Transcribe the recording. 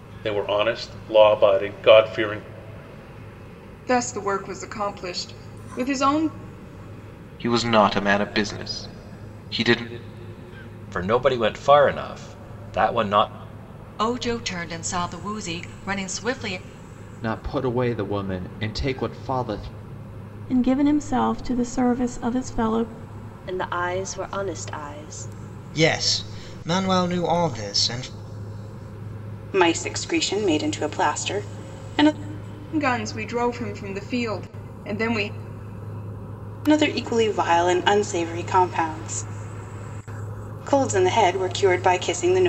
They were honest, law-abiding, God-fearing. Thus the work was accomplished. With his own... He was not a man of business. He didn't... For nobody went far enough. That one not... Ojo turned and saw the Woozy running swiftly... Not put away the woman, and take what falleth... And given himself to the service of his fellow... And the eyes were honest eyes. Yes, Manuel knew all this, and... Mice excretion made into a plaster, and guns we drove him from the field, and then we... Another equally vile and unsavory compounds. Colds in the head were cured by kissing the